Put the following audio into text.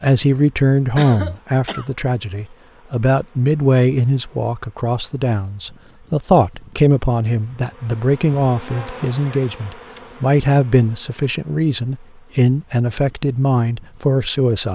As he returned home after the tragedy, about midway in his walk across the downs, the thought came upon him that the breaking off of his engagement might have been sufficient reason in an affected mind for suicide.